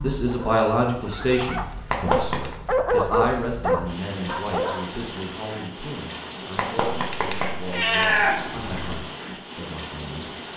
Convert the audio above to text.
This is a biological station. His eye rested on the man in white who was busily hauling the plume.